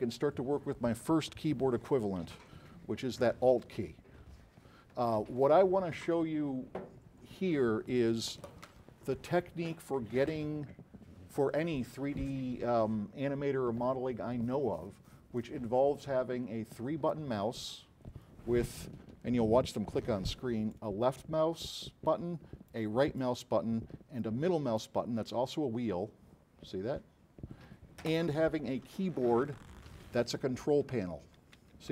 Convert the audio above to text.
and start to work with my first keyboard equivalent, which is that Alt key. What I want to show you here is the technique for getting, for any 3D animator or modeling I know of, which involves having a 3-button mouse with, and you'll watch them click on screen, a left mouse button, a right mouse button, and a middle mouse button that's also a wheel. See that? And having a keyboard that's a control panel.